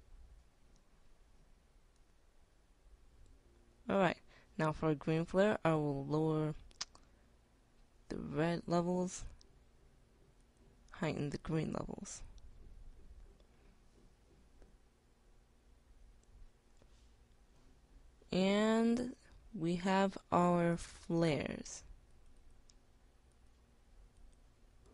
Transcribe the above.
Alright, now for a green flare, I will lower the red levels, heighten the green levels. And we have our flares.